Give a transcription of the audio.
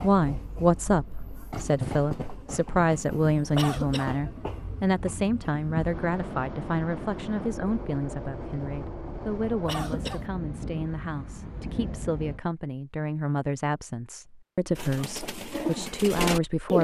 "Why, what's up?" said Philip, surprised at William's unusual manner, and at the same time rather gratified to find a reflection of his own feelings about Kinraid. The widow woman was to come and stay in the house, to keep Sylvia company during her mother's absence. Of hers, which 2 hours before